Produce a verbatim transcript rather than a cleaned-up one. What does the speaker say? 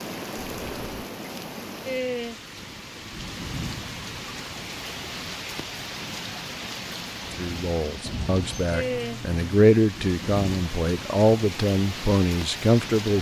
Ee, bowls, hogs back, and a grader to condemplate all the ten ponies comfortably